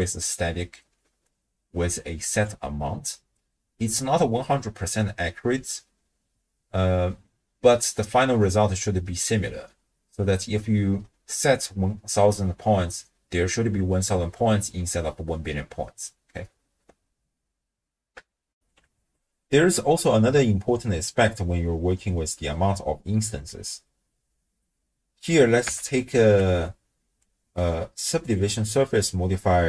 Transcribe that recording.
with a static with a set amount. It's not 100% accurate, but the final result should be similar. So that if you set 1,000 points, there should be 1,000 points instead of 1 billion points. Okay. There is also another important aspect when you're working with the amount of instances. Here, let's take a subdivision surface modifier